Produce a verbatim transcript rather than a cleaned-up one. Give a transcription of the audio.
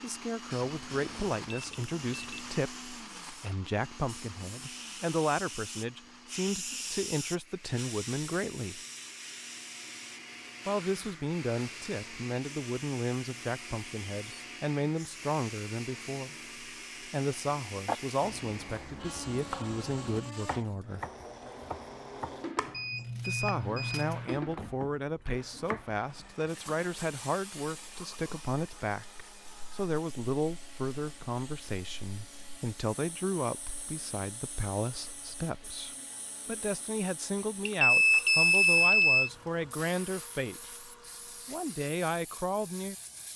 The Scarecrow, with great politeness, introduced Tip and Jack Pumpkinhead, and the latter personage seemed to interest the Tin Woodman greatly. While this was being done, Tip mended the wooden limbs of Jack Pumpkinhead and made them stronger than before, and the Sawhorse was also inspected to see if he was in good working order. The Sawhorse now ambled forward at a pace so fast that its riders had hard work to stick upon its back, so there was little further conversation until they drew up beside the palace steps. But destiny had singled me out, humble though I was, for a grander fate. One day I crawled near